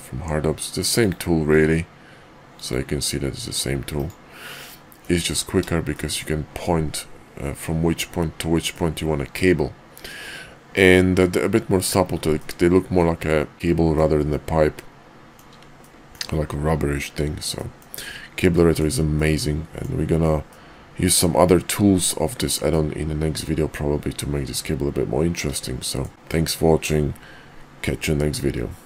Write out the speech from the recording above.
from Hardops. The same tool really, so you can see that it's the same tool. It's just quicker because you can point from which point to which point you want a cable, and they're a bit more supple. They look more like a cable rather than a pipe, like a rubberish thing. So Cablerator is amazing, and we're gonna use some other tools of this add-on in the next video probably to make this cable a bit more interesting. So thanks for watching, catch you in the next video.